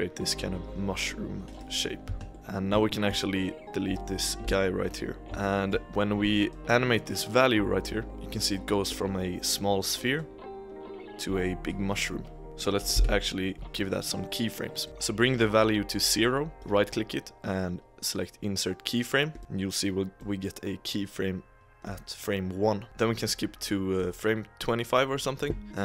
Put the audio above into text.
create this kind of mushroom shape. And now we can actually delete this guy right here. And when we animate this value right here, you can see it goes from a small sphere to a big mushroom. So let's actually give that some keyframes. So bring the value to 0, right click it and select insert keyframe. And you'll see we get a keyframe at frame 1. Then we can skip to frame 25 or something.